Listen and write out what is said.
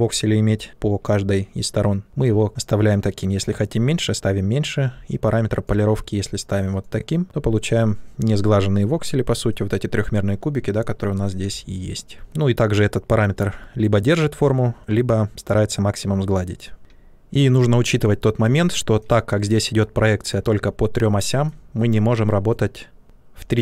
вокселя иметь по каждой из сторон. Мы его оставляем таким. Если хотим меньше, ставим меньше. И параметр полировки, если ставим вот таким, то получаем несглаженные воксели, по сути, вот эти трехмерные кубики, да, которые у нас здесь и есть. Ну и также этот параметр либо держит форму, либо старается максимум сгладить. И нужно учитывать тот момент, что так как здесь идет проекция только по 3 осям, мы не можем работать в 3